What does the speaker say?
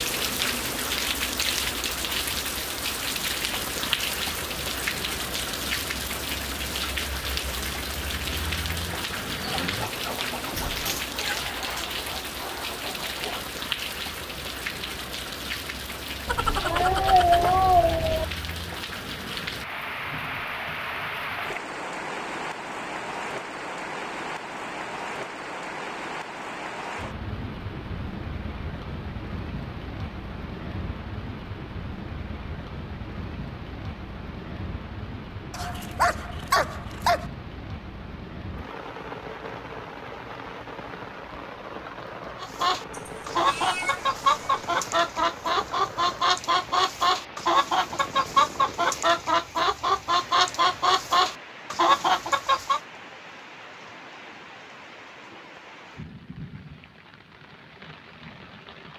(no speech)